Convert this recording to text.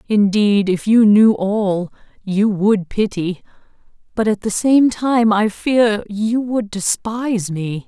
Indeed, if you knew all, you would pity. But at the same time I fear you would despise me.